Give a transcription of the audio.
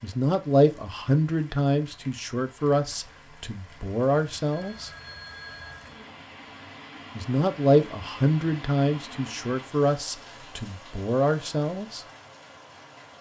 Is not life 100 times too short for us to bore ourselves? Is not life 100 times too short for us to bore ourselves?